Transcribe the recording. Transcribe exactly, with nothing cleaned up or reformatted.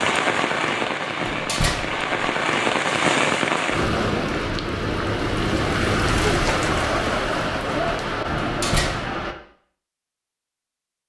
(no speech)